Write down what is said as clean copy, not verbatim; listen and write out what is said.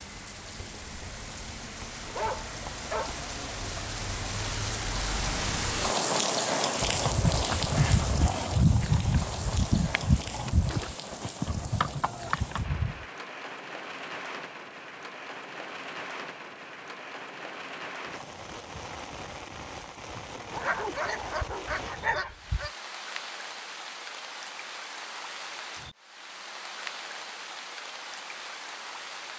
(no speech)